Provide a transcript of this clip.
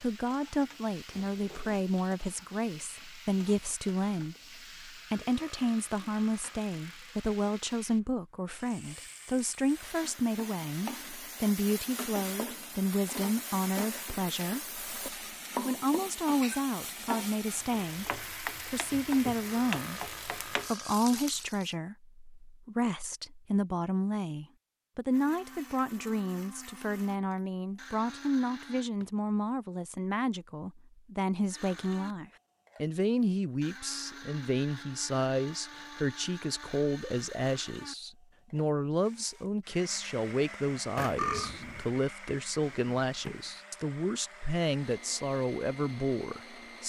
For God doth late and early pray more of his grace than gifts to lend, and entertains the harmless day with a well-chosen book or friend. Though strength first made a way, then beauty flowed, then wisdom, honor, pleasure. When almost all was out, God made a stay, perceiving that alone of all his treasure, rest in the bottom lay. But the night that brought dreams to Ferdinand Armine brought him not visions more marvelous and magical than his waking life. In vain he weeps, in vain he sighs, her cheek is cold as ashes, nor love's own kiss shall wake those eyes to lift their silken lashes. The worst pang that sorrow ever bore